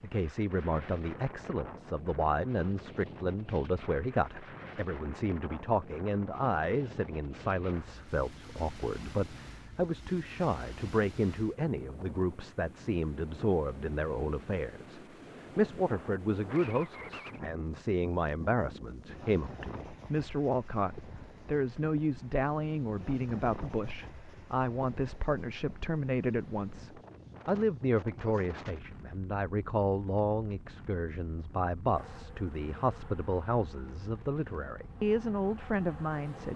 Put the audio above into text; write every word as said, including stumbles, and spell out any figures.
Casey remarked on the excellence of the wine, and Strickland told us where he got it. Everyone seemed to be talking, and I, sitting in silence, felt awkward, but I was too shy to break into any of the groups that seemed absorbed in their own affairs. Miss Waterford was a good hostess, and seeing my embarrassment, came up to me. Mister Walcott, there is no use dallying or beating about the bush. I want this partnership terminated at once. I lived near Victoria Station, and I recall long excursions by bus to the hospitable houses of the literary. He is an old friend of mine, said